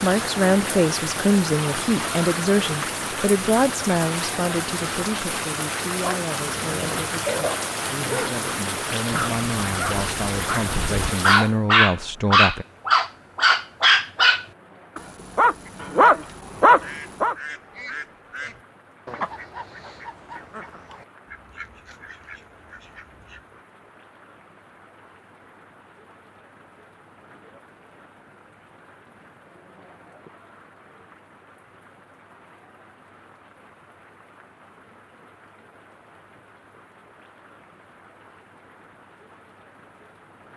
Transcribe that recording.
Mark's round face was crimson with heat and exertion, but a broad smile responded to the pretty picture with 2 eye levels hung over his face. These reflections tormented my mind whilst I was contemplating the mineral wealth stored up.